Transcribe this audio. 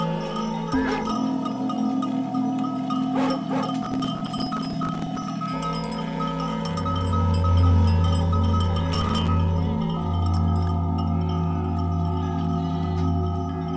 (no speech)